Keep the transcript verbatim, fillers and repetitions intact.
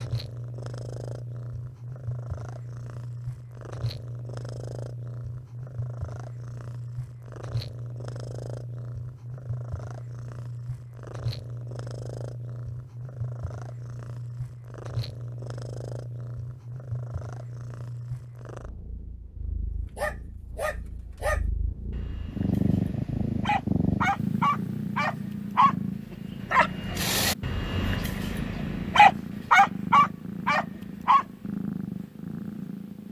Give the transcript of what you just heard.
(no speech)